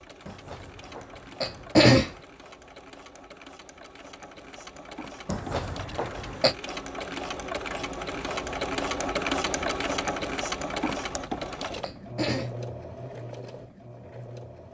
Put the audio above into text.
(no speech)